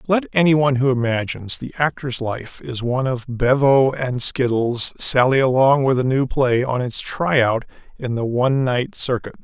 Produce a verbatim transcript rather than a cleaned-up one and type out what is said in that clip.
Let anyone who imagines the actor's life is one of Bevo and Skittles sally along with a new play on its tryout in the one-night circuit.